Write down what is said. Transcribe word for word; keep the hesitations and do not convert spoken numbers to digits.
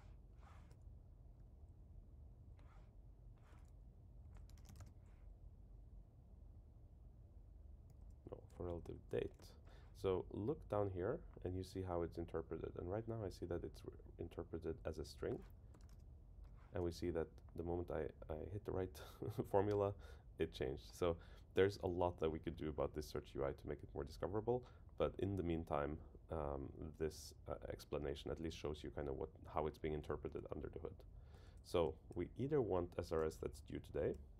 No, for relative date. So look down here and you see how it's interpreted. And right now I see that it's interpreted as a string. And we see that the moment I, I hit the right formula, it changed. So there's a lot that we could do about this search U I to make it more discoverable. But in the meantime, um, this uh, explanation at least shows you kind of what how it's being interpreted under the hood. So we either want S R S that's due today,